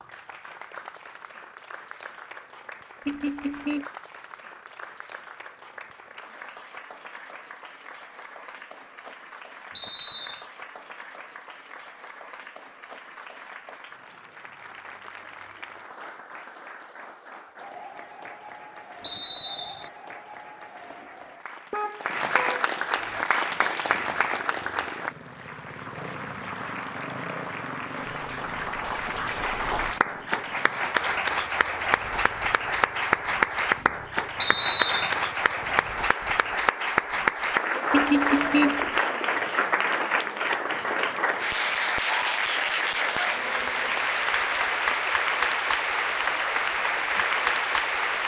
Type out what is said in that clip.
(no speech)